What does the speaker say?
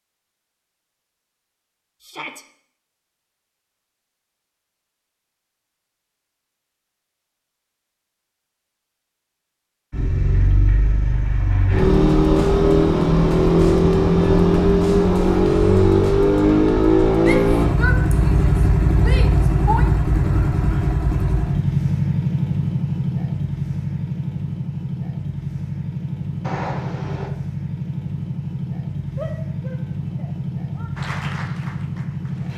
Shit!